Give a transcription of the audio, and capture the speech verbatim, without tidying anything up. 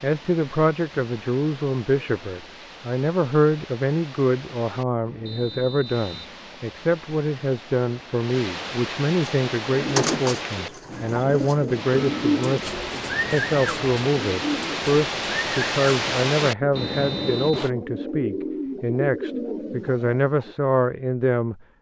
As to the project of the Jerusalem bishopric, I never heard of any good or harm it has ever done, except what it has done for me, which many think a great misfortune, and I one of the greatest of mercies, myself to remove it, first, because I never have had an opening to speak, and next, because I never saw in them